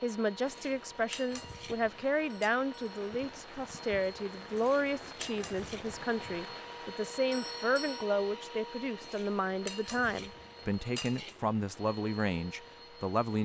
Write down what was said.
His majestic expression would have carried down to the latest posterity the glorious achievements of his country with the same fervent glow which they produced on the mind of the time. Been taken from this lovely range, the lovely